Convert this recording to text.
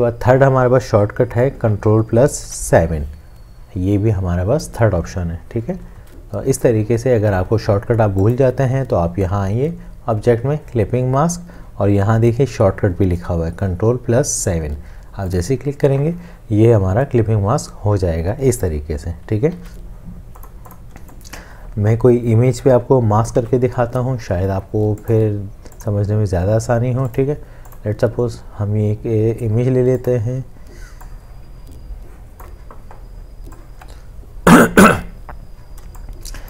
Third हमारे पास shortcut है Ctrl+7, ये भी हमारे पास थर्ड ऑप्शन है। ठीक है, तो इस तरीके से अगर आपको शॉर्टकट आप भूल जाते हैं तो आप यहाँ आइए ऑब्जेक्ट में, क्लिपिंग मास्क, और यहाँ देखिए शॉर्टकट भी लिखा हुआ है Ctrl+7। आप जैसे क्लिक करेंगे ये हमारा क्लिपिंग मास्क हो जाएगा इस तरीके से। ठीक है, मैं कोई इमेज पे आपको मास्क करके दिखाता हूँ, शायद आपको फिर समझने में ज़्यादा आसानी हो। ठीक है, लेट्स सपोज हम एक इमेज ले लेते हैं।